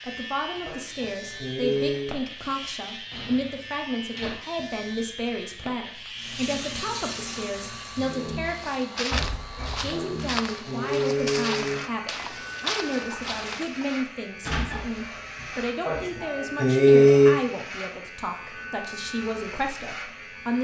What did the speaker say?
At the bottom of the stairs lay a big pink conch shell amid the fragments of what had been Miss Barry's platter, and at the top of the stairs knelt a terrified Davy, gazing down with wide open eyes of habit. I'm nervous about a good many things presently, but I don't think there is much fear that I won't be able to talk, such as she was in quest of. On the